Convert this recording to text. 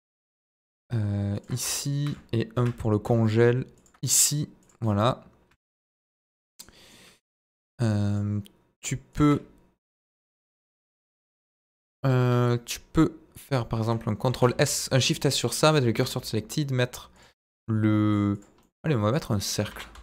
Ici, et un pour le congèle ici, voilà. Tu peux faire par exemple un CTRL S, un Shift S sur ça, mettre le curseur selected, mettre le... Allez, on va mettre un cercle.